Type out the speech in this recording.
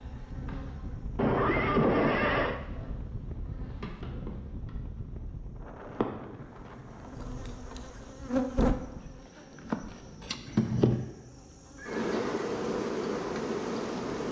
(no speech)